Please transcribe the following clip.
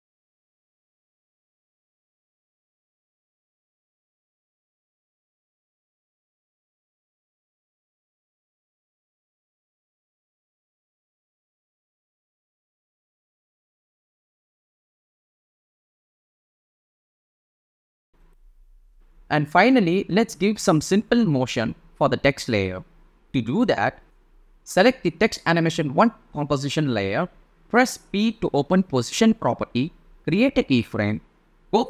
And finally, let's give some simple motion for the text layer. To do that, select the Text Animation 1 composition layer, press P to open position property, create a keyframe, go